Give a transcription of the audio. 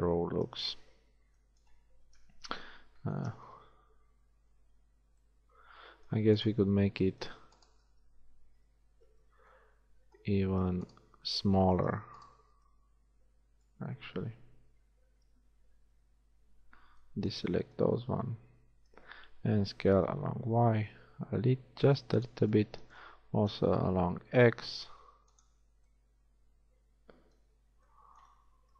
row looks. I guess we could make it even smaller, actually. Deselect those one and scale along Y just a little bit, also along X.